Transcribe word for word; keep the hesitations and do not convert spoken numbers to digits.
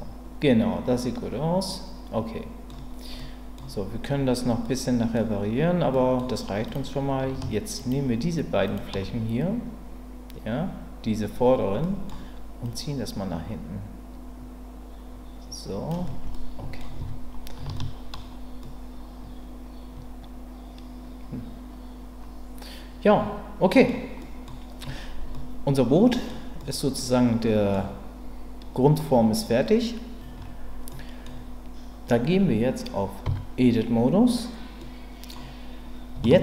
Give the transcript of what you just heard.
Genau, das sieht gut aus. Okay. So, wir können das noch ein bisschen nachher variieren, aber das reicht uns schon mal. Jetzt nehmen wir diese beiden Flächen hier, ja, diese vorderen, und ziehen das mal nach hinten. So, okay. Hm. Ja, okay. Unser Boot ist sozusagen, der Grundform ist fertig. Da gehen wir jetzt auf Edit-Modus.